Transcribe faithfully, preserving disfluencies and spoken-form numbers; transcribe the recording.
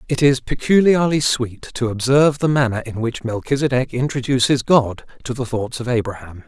It is peculiarly sweet to observe the manner in which Melchizedek introduces God to the thoughts of Abraham.